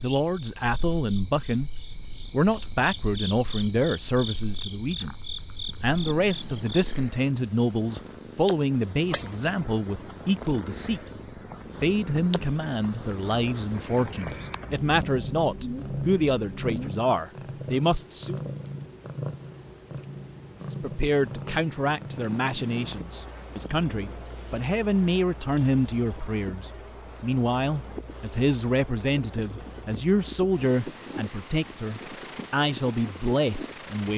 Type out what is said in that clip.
The lords Athol and Buchan were not backward in offering their services to the region, and the rest of the discontented nobles, following the base example with equal deceit, bade him command their lives and fortunes. It matters not who the other traitors are, they must suit. He is prepared to counteract their machinations, his country, but heaven may return him to your prayers. Meanwhile, as his representative, as your soldier and protector, I shall be blessed and wait.